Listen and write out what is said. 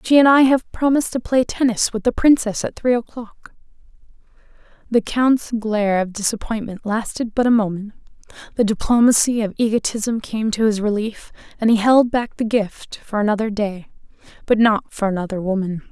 She and I have promised to play tennis with the princess at 3 o'clock. The Count's glare of disappointment lasted but a moment. The diplomacy of egotism came to his relief, and he held back the gift for another day, but not for another woman.